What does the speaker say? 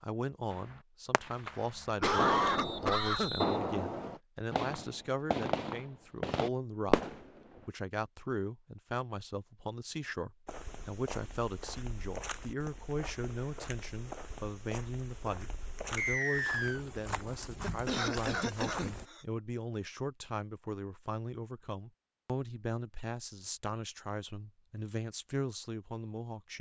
I went on, sometimes lost sight of it, always found it again, and at last discovered that it came through a hole in the rock, which I got through, and found myself upon the seashore, at which I felt exceeding joy. The Iroquois showed no intention of abandoning the fight, and the Delawares knew that unless their tribesmen arrived to help them, it would be only a short time before they were finally overcome. The moment he bounded past his astonished tribesmen, and advanced fearlessly upon the Mohawk chief,